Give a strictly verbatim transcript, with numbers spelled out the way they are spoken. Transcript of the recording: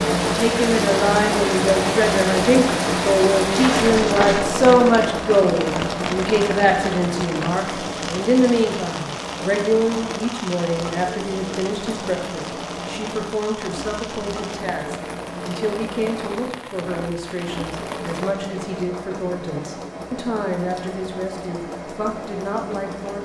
taken in a line where we go treasure hunting, or we'll teach you like so much gold in the case of accidents, you mark. And in the meantime, regularly each morning after he had finished his breakfast, she performed her self-appointed task until he came to look for her ministrations as much as he did for Thornton's. Time after his rescue, Buck did not like Thornton.